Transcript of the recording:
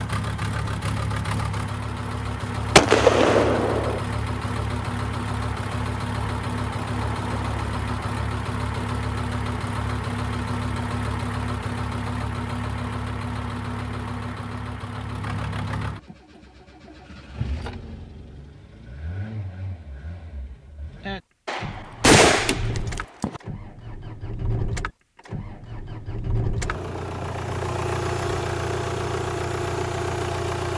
Evet.